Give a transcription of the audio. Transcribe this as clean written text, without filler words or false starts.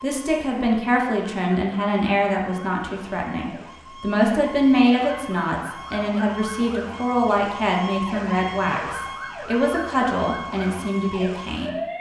This stick had been carefully trimmed and had an air that was not too threatening. The most had been made of its knots, and it had received a coral-like head made from red wax. It was a cudgel, and it seemed to be a cane.